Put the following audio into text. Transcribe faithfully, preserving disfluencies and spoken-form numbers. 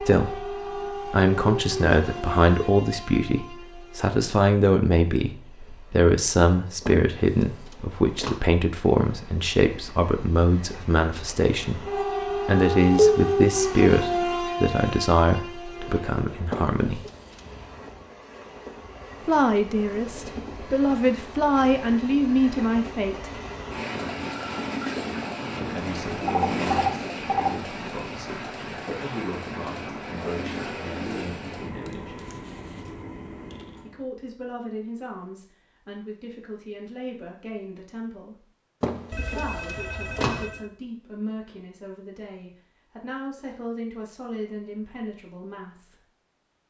Still, I am conscious now that behind all this beauty, satisfying though it may be, there is some spirit hidden, of which the painted forms and shapes are but modes of manifestation, and it is with this spirit that I desire to become in harmony. Fly, dearest, beloved, fly, and leave me to my fate. Have you set your heart on your prophecy, wherever your craft and virtue may lead you to pilgrimage? He caught his beloved in his arms, and with difficulty and labour gained the temple. The cloud, which had spread so deep a murkiness over the day, had now settled into a solid and impenetrable mass.